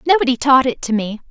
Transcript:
Nobody taught it to me.